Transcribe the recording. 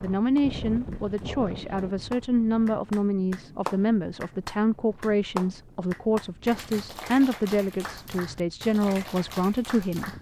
The nomination or the choice out of a certain number of nominees of the members of the town corporations, of the courts of justice and of the delegates to the States General was granted to him.